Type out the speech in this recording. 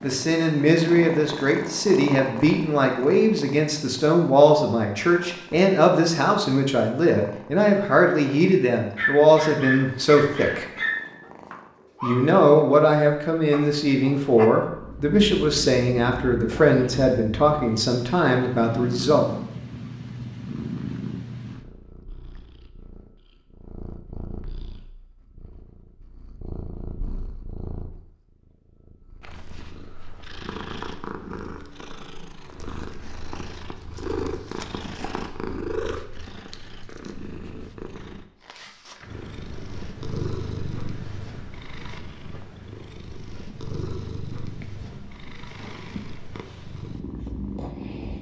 The sin and misery of this great city have beaten like waves against the stone walls of my church and of this house in which I live, and I have hardly heeded them. The walls have been so thick. You know what I have come in this evening for," the bishop was saying after the friends had been talking some time about the result.